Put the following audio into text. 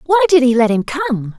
Why did he let him come?